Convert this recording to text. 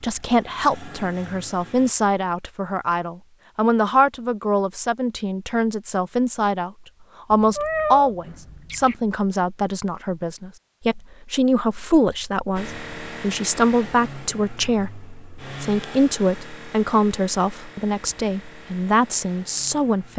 just can't help turning herself inside out for her idol. And when the heart of a girl of 17 turns itself inside out, almost always something comes out that is not her business. Yet she knew how foolish that was, and she stumbled back to her chair, sank into it, and calmed herself the next day. And that seemed so unfair.